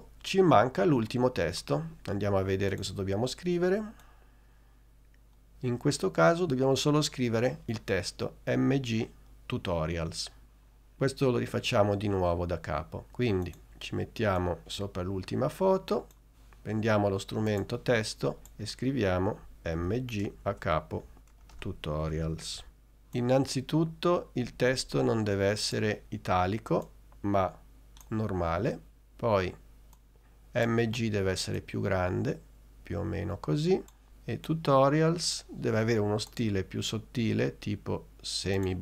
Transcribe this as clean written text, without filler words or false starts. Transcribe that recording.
Ci manca l'ultimo testo, andiamo a vedere cosa dobbiamo scrivere. In questo caso dobbiamo solo scrivere il testo MG Tutorials. Questo lo rifacciamo di nuovo da capo, quindi ci mettiamo sopra l'ultima foto, prendiamo lo strumento testo e scriviamo MG a capo Tutorials. Innanzitutto il testo non deve essere italico ma normale, poi MG deve essere più grande, più o meno così, e Tutorials deve avere uno stile più sottile tipo semi